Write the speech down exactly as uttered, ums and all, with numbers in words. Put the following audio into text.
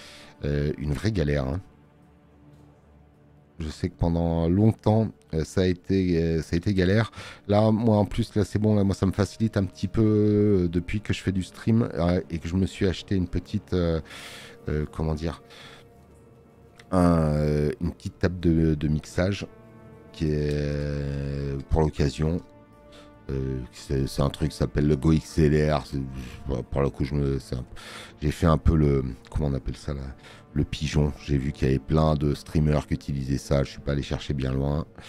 Euh, une vraie galère. Hein. Je sais que pendant longtemps, euh, ça, a été, euh, ça a été galère. Là, moi, en plus, là, c'est bon. Là, moi, ça me facilite un petit peu euh, depuis que je fais du stream euh, et que je me suis acheté une petite... Euh, euh, comment dire un, euh, une petite table de, de mixage qui est euh, pour l'occasion. Euh, c'est un truc qui s'appelle le Go X L R. Par le coup, je me, j'ai fait un peu le... Comment on appelle ça là, le pigeon. J'ai vu qu'il y avait plein de streamers qui utilisaient ça. Je suis pas allé chercher bien loin.